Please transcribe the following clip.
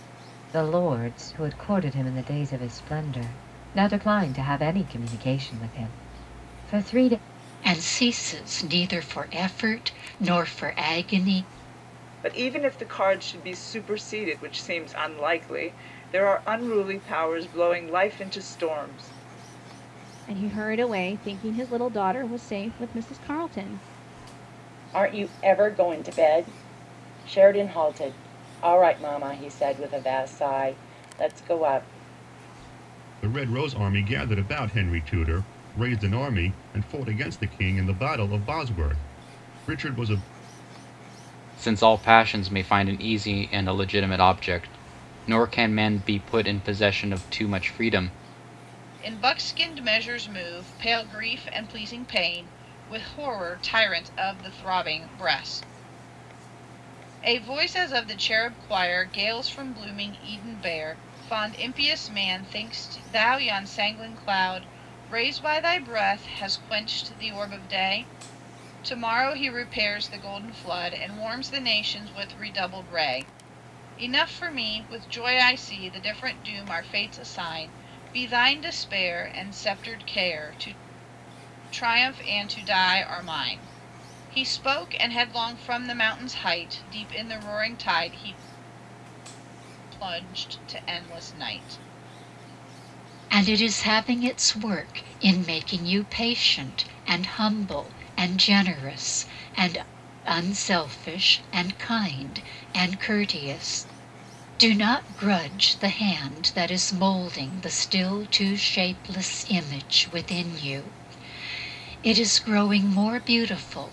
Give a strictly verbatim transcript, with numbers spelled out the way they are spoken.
The lords, who had courted him in the days of his splendor, now declined to have any communication with him. For three days, and ceases neither for effort nor for agony. But even if the cards should be superseded, which seems unlikely, there are unruly powers blowing life into storms. And he hurried away, thinking his little daughter was safe with Missus Carleton. Aren't you ever going to bed? Sheridan halted. All right, Mama, he said with a vast sigh. Let's go up. The Red Rose Army gathered about Henry Tudor, raised an army, and fought against the king in the Battle of Bosworth. Richard was a... Since all passions may find an easy and a legitimate object, nor can men be put in possession of too much freedom. In buck-skinned measures move pale grief and pleasing pain, with horror tyrant of the throbbing breast. A voice as of the cherub choir gales from blooming Eden bare. Fond impious man, think'st thou yon sanguine cloud, raised by thy breath, has quenched the orb of day? Tomorrow he repairs the golden flood, and warms the nations with redoubled ray. Enough for me, with joy I see the different doom our fates assign. Be thine despair and sceptred care, to triumph and to die are mine. He spoke, and headlong from the mountain's height, deep in the roaring tide, he plunged to endless night. And it is having its work in making you patient and humble and generous and unselfish and kind and courteous. Do not grudge the hand that is molding the still too shapeless image within you. It is growing more beautiful